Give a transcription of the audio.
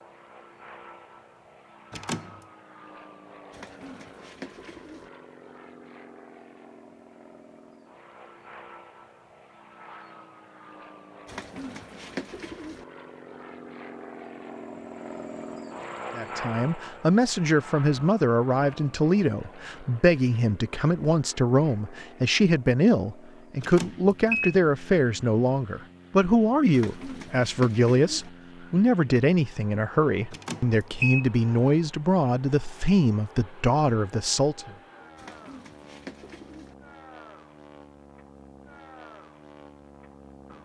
Time, a messenger from his mother arrived in Toledo, begging him to come at once to Rome, as she had been ill and could look after their affairs no longer. "But who are you?" asked Virgilius, who never did anything in a hurry. And there came to be noised abroad the fame of the daughter of the Sultan.